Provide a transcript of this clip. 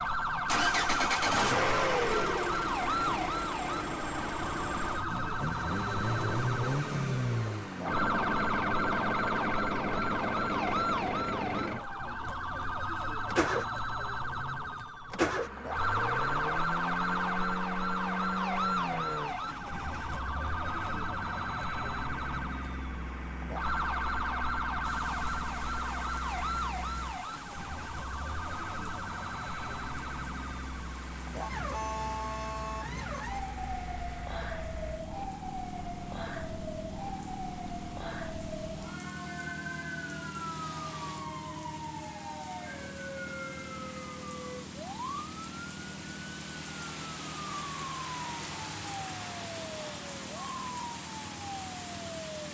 (no speech)